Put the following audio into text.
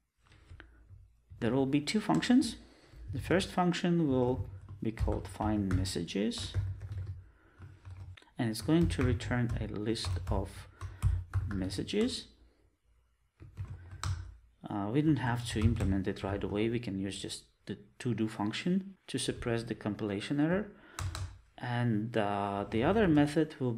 There will be two functions. The first function will be called find messages, and it's going to return a list of messages. We don't have to implement it right away. We can use just the to-do function to suppress the compilation error. And the other method will